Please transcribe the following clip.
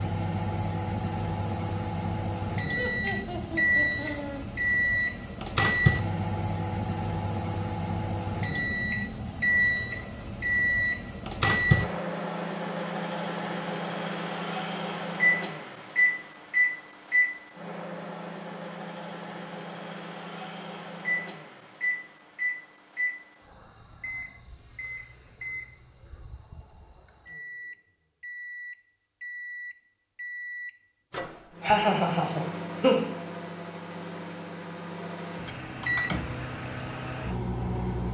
(no speech)